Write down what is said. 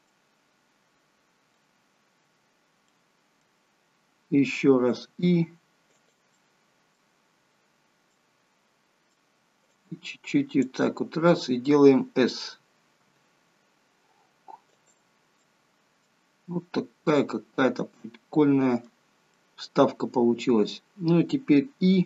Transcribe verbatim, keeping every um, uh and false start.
Еще раз И. Чуть-чуть вот так вот раз и делаем С. Вот такая какая-то прикольная вставка получилась. Ну и теперь И.